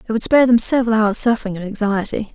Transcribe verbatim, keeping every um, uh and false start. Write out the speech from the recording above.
It would spare them several hours' suffering and anxiety.